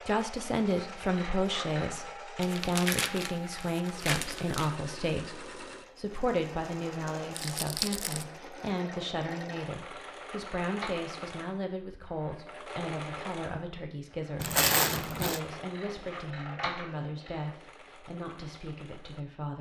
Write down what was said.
Joss descended from the post-chaise and down the creaking, swaying steps in awful state, supported by the new valet from Southampton and the shuddering native, whose brown face was now livid with cold and of the color of a turkey's gizzard, rose and whispered to him of their mother's death, and not to speak of it to their father.